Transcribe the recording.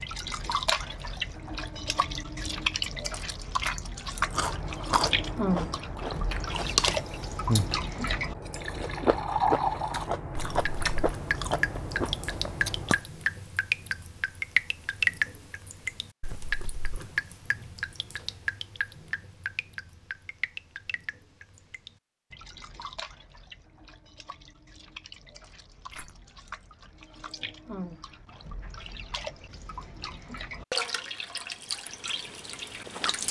(no speech)